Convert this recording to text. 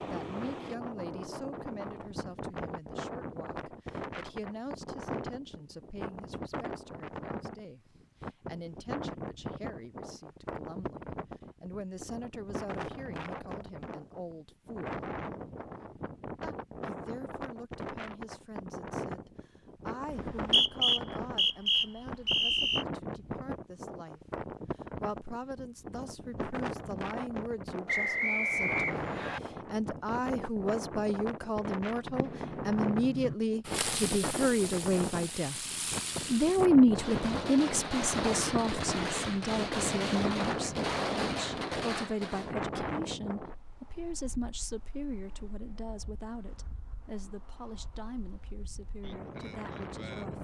That meek young lady so commended herself to him in the short walk that he announced his intentions of paying his respects to her the next day, an intention which Harry received glumly, and when the senator was out of hearing he called him an old fool. He therefore looked upon his friends and said, I, whom you call a god, am commanded presently to depart this life, while Providence thus reproves the lying words you just now said to me, and I, who was by you called immortal, am immediately to be hurried away by death. There we meet with that inexpressible softness and delicacy of manners, which, cultivated by education, appears as much superior to what it does without it, as the polished diamond appears superior to that which is rough.